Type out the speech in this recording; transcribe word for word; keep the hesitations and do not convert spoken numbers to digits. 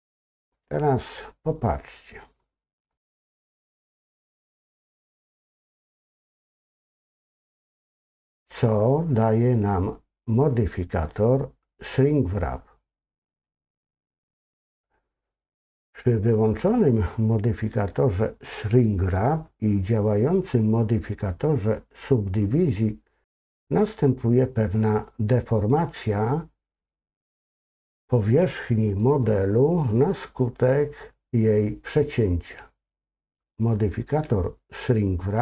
Teraz popatrzcie. Co daje nam modyfikator shrink-wrap. Przy wyłączonym modyfikatorze shrink-wrap i działającym modyfikatorze subdywizji następuje pewna deformacja powierzchni modelu na skutek jej przecięcia. Modyfikator shrink-wrap